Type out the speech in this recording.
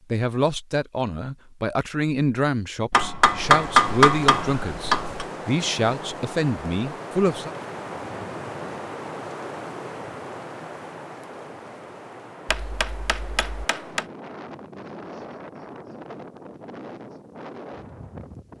They have lost that honor by uttering in dram shops shouts worthy of drunkards. These shouts offend me, full of